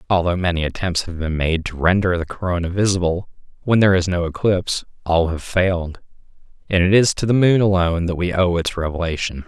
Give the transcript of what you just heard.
Although many attempts have been made to render the corona visible when there is no eclipse, all have failed, and it is to the moon alone that we owe its revelation.